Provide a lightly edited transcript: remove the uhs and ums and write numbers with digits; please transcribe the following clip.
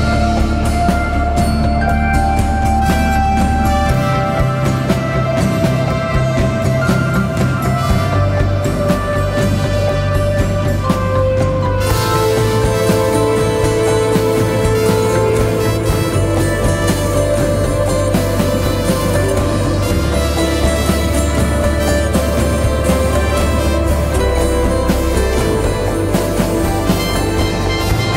(no speech)